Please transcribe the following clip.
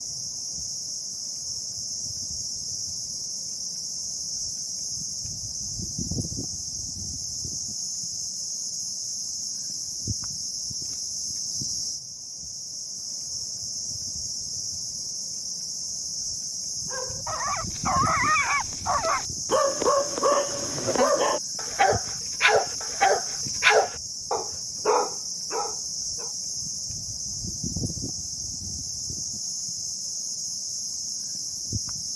(no speech)